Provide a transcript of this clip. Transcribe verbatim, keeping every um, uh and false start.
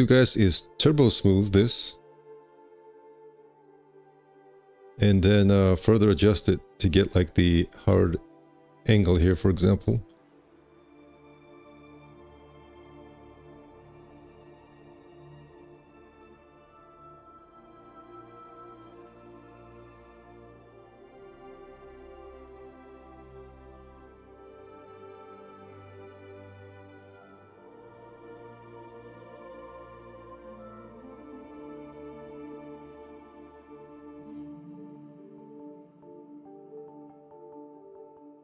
guys is turbo smooth this and then uh, further adjust it to get like the hard angle here, for example.